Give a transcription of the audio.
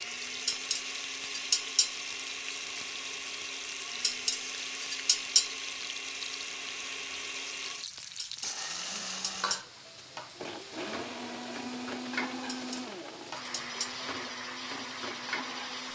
(no speech)